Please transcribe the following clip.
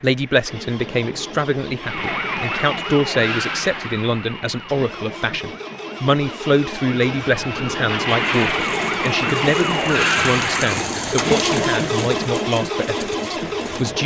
Lady Blessington became extravagantly happy, and Count d'Orsay was accepted in London as an oracle of fashion. Money flowed through Lady Blessington's hands like water, and she could never be brought to understand that what she had might not last forever. Was